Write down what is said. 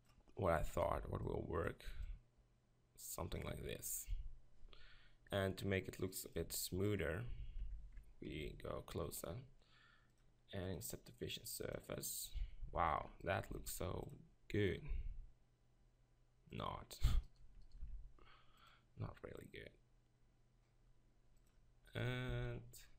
what I thought, what will work, something like this. And to make it look a bit smoother, we go closer and set the vision surface. Wow, that looks so good. Not really good. And